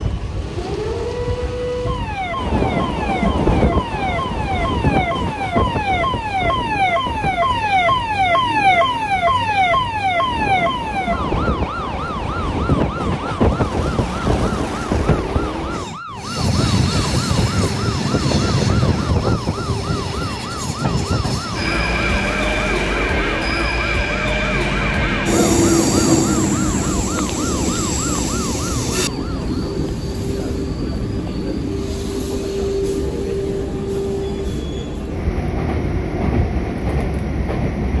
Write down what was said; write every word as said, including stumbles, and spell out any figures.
(no speech)